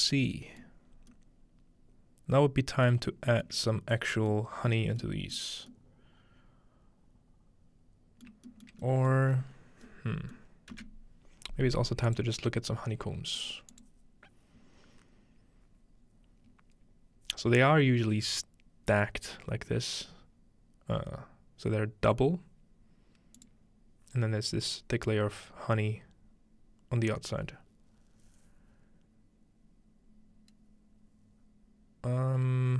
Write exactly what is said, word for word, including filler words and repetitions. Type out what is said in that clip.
see. Now would be time to add some actual honey into these. Or, hmm. Maybe it's also time to just look at some honeycombs. So they are usually stacked like this. Uh, so they're double. And then there's this thick layer of honey on the outside. Um,